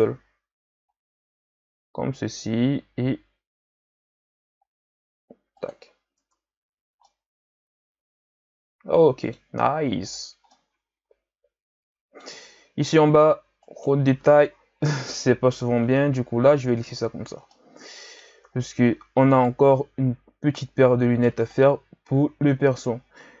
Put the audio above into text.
comme ceci et tac. Ok, nice. Ici en bas, trop de détails, c'est pas souvent bien. Du coup là, je vais laisser ça comme ça, parce que on a encore une petite paire de lunettes à faire pour le perso.